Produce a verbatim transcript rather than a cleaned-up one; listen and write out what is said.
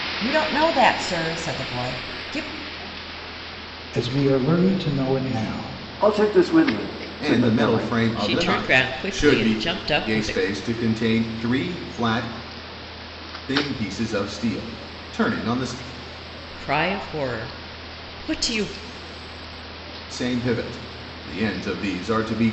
You don't know that, sir, said the boy. Give... As we are learning to know it now. I'll take this with me. And the metal frame of she the turned around quickly and jumped up with space to contain three flat, thin pieces of steel. Turning on the cry of horror. What do you... Same pivot. The ends of these are to be